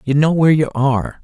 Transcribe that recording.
You know where you are.